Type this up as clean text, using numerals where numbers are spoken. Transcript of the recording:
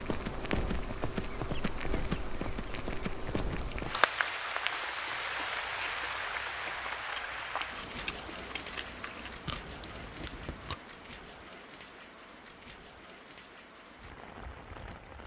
(no speech)